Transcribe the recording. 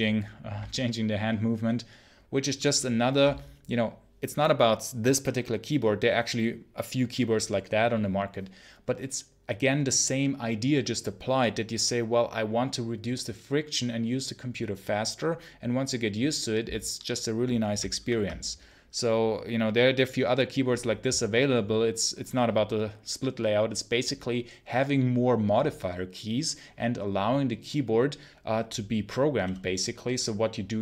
changing their hand movement, which is just another, you know, it's not about this particular keyboard. There are actually a few keyboards like that on the market, but it's again the same idea just applied, that you say, well, I want to reduce the friction and use the computer faster. And once you get used to it, it's just a really nice experience. So, you know, there are a few other keyboards like this available. It's not about the split layout. It's basically having more modifier keys and allowing the keyboard to be programmed basically. So what you do